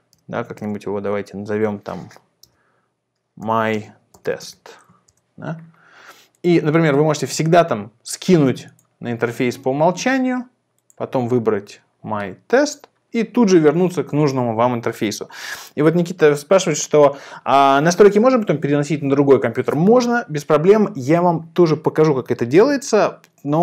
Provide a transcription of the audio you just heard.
Да, как-нибудь его давайте назовем там myTest. Да? И, например, вы можете всегда там скинуть на интерфейс по умолчанию, потом выбрать myTest и тут же вернуться к нужному вам интерфейсу. И вот Никита спрашивает, что настройки можно потом переносить на другой компьютер? Можно, без проблем. Я вам тоже покажу, как это делается. Но